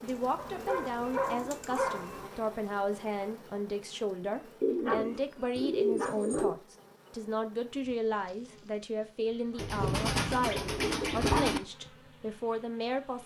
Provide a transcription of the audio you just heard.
They walked up and down as of custom, Torpenhow's hand on Dick's shoulder, and Dick buried in his own thoughts. It is not good to realize that you have failed in the hour of trial, or flinched before the mere possibility